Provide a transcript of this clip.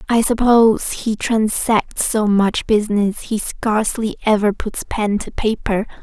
I suppose he transacts so much business he scarcely ever puts pen to paper,